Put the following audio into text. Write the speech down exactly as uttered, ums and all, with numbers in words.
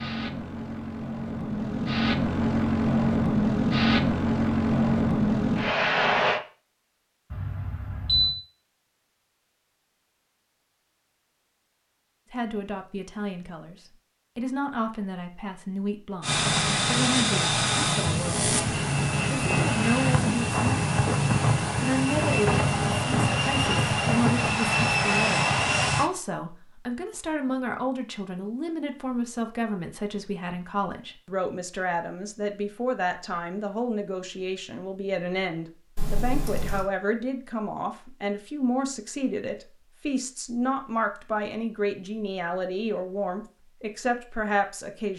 Had to adopt the Italian colors. It is not often that I pass Nuit Blanc, but when I do, that's what I will. There's no reason to expect, and I'm never able to dismiss prices in order to dismiss the letter. Also, I'm going to start among our older children a limited form of self-government such as we had in college. Wrote Mister Adams that before that time the whole negotiation will be at an end. The banquet, however, did come off, and a few more succeeded it. Feasts not marked by any great geniality or warmth, except perhaps occasionally